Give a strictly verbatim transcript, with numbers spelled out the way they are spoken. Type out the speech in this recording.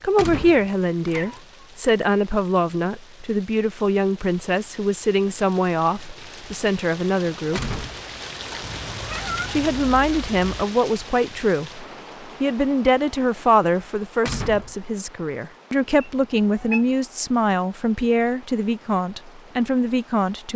"Come over here, Hélène dear," said Anna Pávlovna to the beautiful young princess who was sitting some way off, the center of another group. She had reminded him of what was quite true. He had been indebted to her father for the first steps of his career. Andrew kept looking with an amused smile from Pierre to the vicomte, and from the vicomte to